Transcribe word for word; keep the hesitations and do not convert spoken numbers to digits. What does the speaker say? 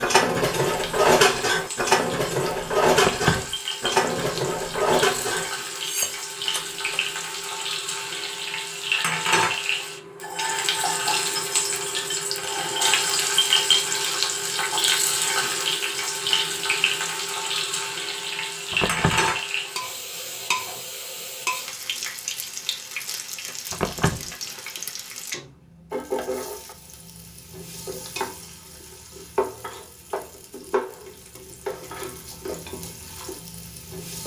(no speech)